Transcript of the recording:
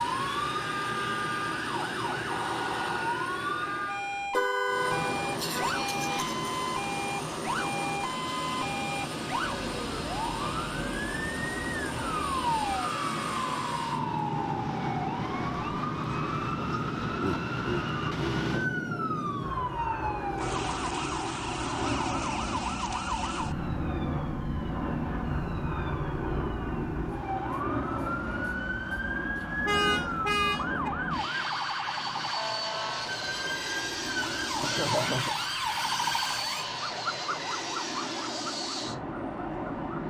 (no speech)